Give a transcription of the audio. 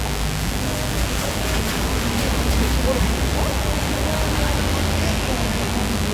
(no speech)